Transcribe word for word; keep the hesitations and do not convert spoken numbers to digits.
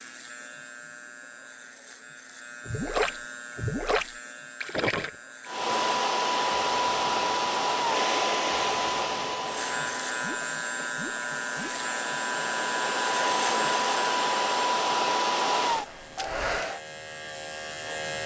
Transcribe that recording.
(no speech)